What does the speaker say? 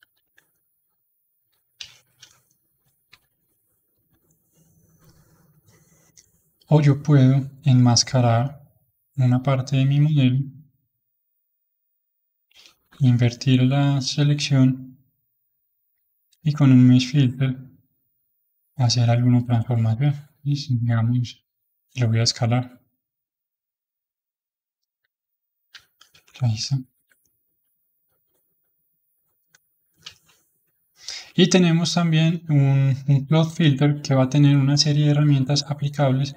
O yo puedo enmascarar una parte de mi modelo, invertir la selección y con un Mesh Filter hacer alguna transformación. Y digamos, lo voy a escalar. Ahí está. Y tenemos también un Cloud Filter que va a tener una serie de herramientas aplicables